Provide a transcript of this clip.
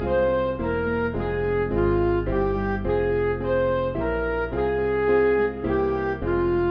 (no speech)